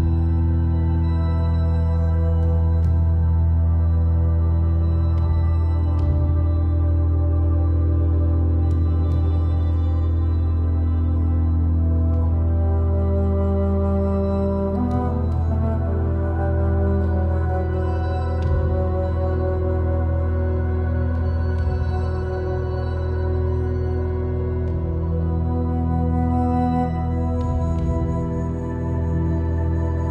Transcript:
(no speech)